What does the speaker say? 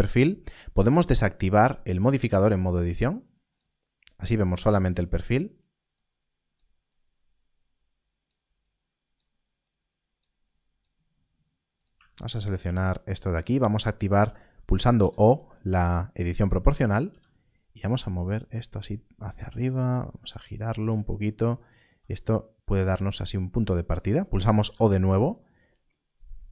perfil, podemos desactivar el modificador en modo edición. Así vemos solamente el perfil. Vamos a seleccionar esto de aquí. Vamos a activar pulsando O la edición proporcional. Y vamos a mover esto así hacia arriba. Vamos a girarlo un poquito. Esto puede darnos así un punto de partida. Pulsamos O de nuevo.